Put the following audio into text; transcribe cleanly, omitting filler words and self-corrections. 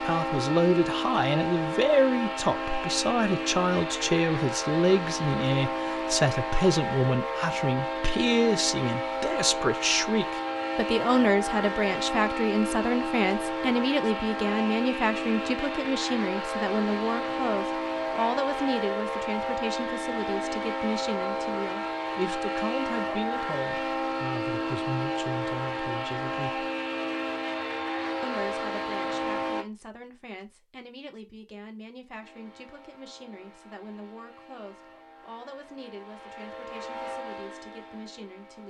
cart was loaded high, and at the very top, beside a child's chair with its legs in the air, sat a peasant woman uttering piercing and desperate shriek. But the owners had a branch factory in southern France and immediately began manufacturing duplicate machinery so that when the war closed, all that was needed was the transportation facilities to get the machinery to Lille. If the cult had been at home, it was much owners had a branch factory in southern France and immediately began manufacturing duplicate machinery so that when the war closed, all that was needed was the transportation facilities to get the machinery to Lille.